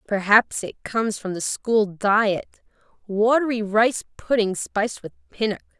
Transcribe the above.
Perhaps it comes from the school diet. Watery rice pudding spiced with peanut